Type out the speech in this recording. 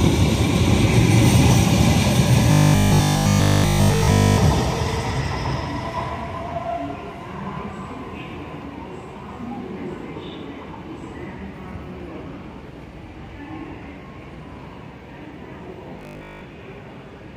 (no speech)